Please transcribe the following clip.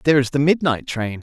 There is the midnight train.